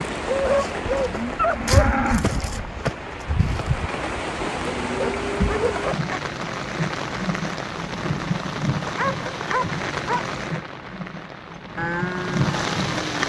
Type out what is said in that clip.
(no speech)